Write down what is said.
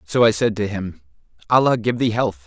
So I said to him, Allah give thee health.